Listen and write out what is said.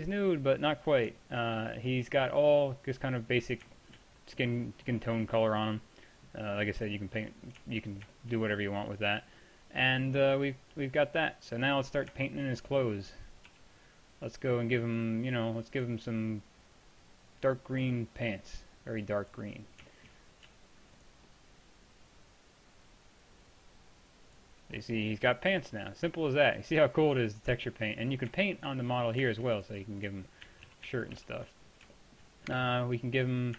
nude, but not quite. He's got all just kind of basic skin tone color on him. Like I said, you can do whatever you want with that. And we've got that. So now let's start painting in his clothes. Let's go and give him, let's give him some dark green pants, very dark green. You see, he's got pants now. Simple as that. You see how cool it is, the texture paint. And you can paint on the model here as well, so you can give him shirt and stuff. We can give him